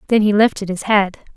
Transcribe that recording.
Then he lifted his head.